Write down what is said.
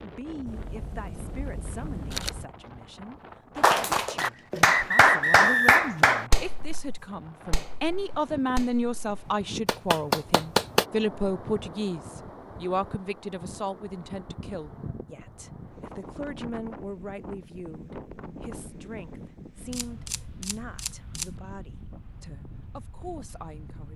Be, if thy spirit summon thee to such a mission, the creature that pass along the realm. If this had come from any other man than yourself, I should quarrel with him. Filippo Portuguese, you are convicted of assault with intent to kill. Yet, if the clergyman were rightly viewed, his strength seemed not of the body. Of course I encourage